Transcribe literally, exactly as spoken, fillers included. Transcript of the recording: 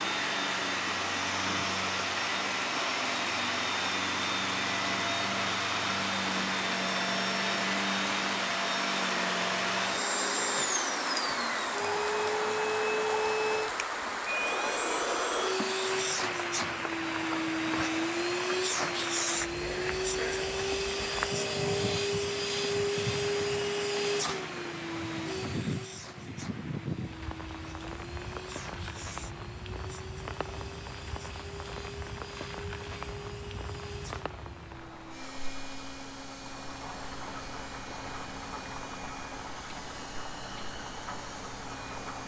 (no speech)